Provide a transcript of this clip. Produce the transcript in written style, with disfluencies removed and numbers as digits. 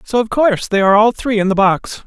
So of course, they are all 3 in the box.